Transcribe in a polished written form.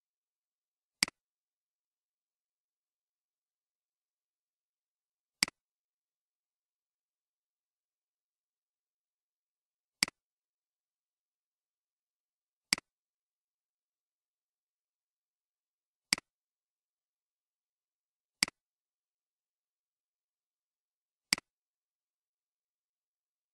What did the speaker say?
(no speech)